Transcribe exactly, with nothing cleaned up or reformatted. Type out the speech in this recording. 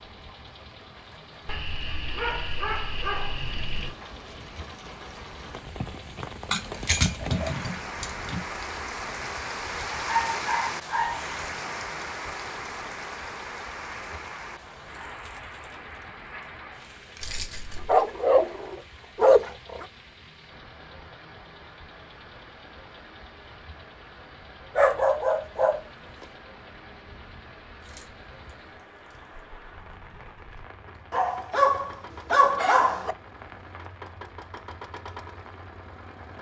(no speech)